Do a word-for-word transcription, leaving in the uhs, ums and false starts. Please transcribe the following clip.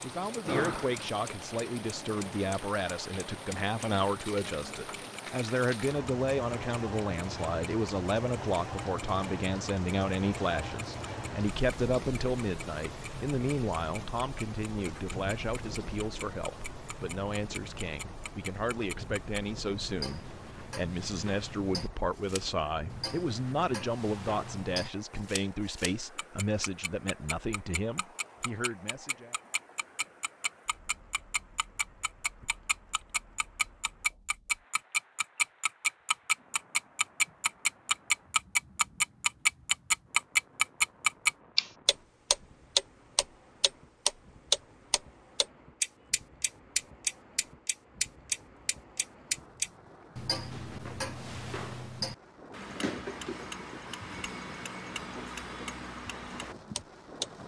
We found that the earthquake shock had slightly disturbed the apparatus, and it took them half an hour to adjust it. As there had been a delay on account of the landslide, it was eleven o'clock before Tom began sending out any flashes, and he kept it up until midnight. In the meanwhile, Tom continued to flash out his appeals for help, but no answers came. We can hardly expect any so soon. And Missus Nestor would depart with a sigh. It was not a jumble of dots and dashes conveying through space a message that meant nothing to him. He heard message after